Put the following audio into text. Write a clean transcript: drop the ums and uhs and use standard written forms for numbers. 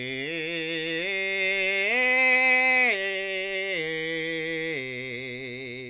(no speech)